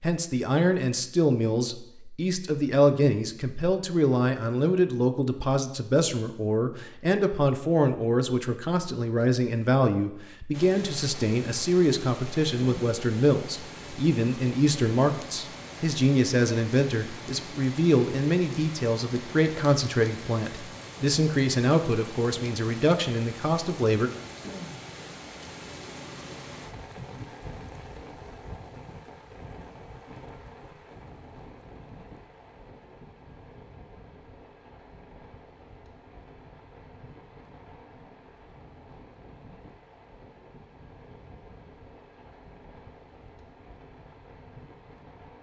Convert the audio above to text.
Hence the iron and steel mills east of the Alleghanies compelled to rely on limited local deposits of Bessemer ore and upon foreign ores which were constantly rising in value, began to sustain a serious competition with Western mills, even in Eastern markets. His genius as an inventor is revealed in many details of the great concentrating plant. This increase in output, of course, means a reduction in the cost of labor